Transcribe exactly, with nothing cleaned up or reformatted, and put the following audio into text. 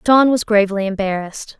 Dawn was gravely embarrassed.